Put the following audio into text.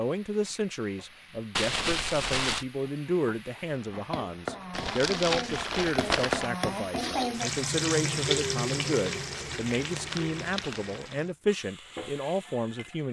Owing to the centuries of desperate suffering the people had endured at the hands of the Hans, there developed a spirit of self-sacrifice and consideration for the common good that made the scheme applicable and efficient in all forms of human